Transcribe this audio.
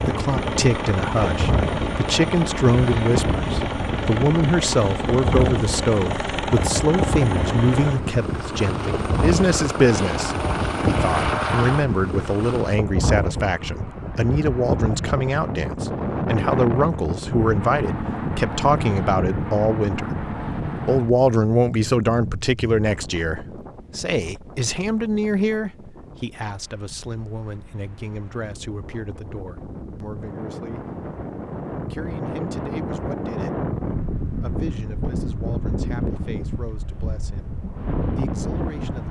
The clock ticked in a hush. The chickens droned in whispers. The woman herself worked over the stove, with slow fingers moving the kettles gently. Business is business, he thought, and remembered with a little angry satisfaction Anita Waldron's coming out dance, and how the Runkles who were invited kept talking about it all winter. Old Waldron won't be so darn particular next year. Say, is Hamden near here? He asked of a slim woman in a gingham dress who appeared at the door, more vigorously. Carrying him today was what did it. A vision of Mrs. Waldron's happy face rose to bless him. The exhilaration of the